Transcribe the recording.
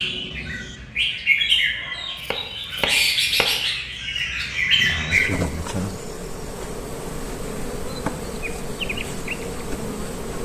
(no speech)